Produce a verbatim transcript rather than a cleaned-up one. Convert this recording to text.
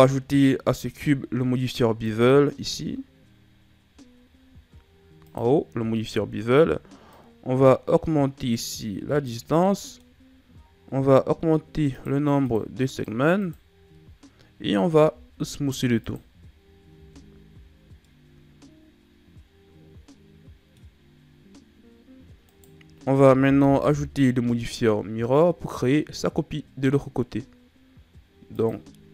Ajouter à ce cube le modifier bevel ici. En haut, le modifier bevel. On va augmenter ici la distance. On va augmenter le nombre de segments. Et on va smoother le tout. On va maintenant ajouter le modifier mirror pour créer sa copie de l'autre côté. Donc,